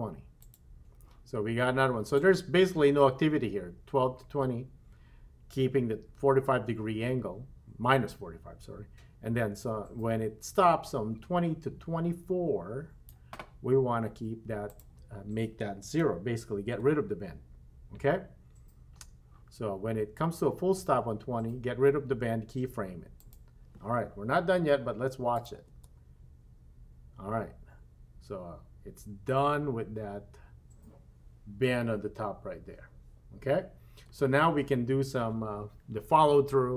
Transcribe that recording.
20. So we got another one. So there's basically no activity here. 12 to 20, keeping the 45-degree angle, minus 45, sorry. And then so when it stops on 20 to 24, we want to keep that, make that 0, basically get rid of the bend, okay? So when it comes to a full stop on 20, get rid of the bend, keyframe it. All right, we're not done yet, but let's watch it. All right, so it's done with that bend on the top right there, okay? So now we can do some, the follow through.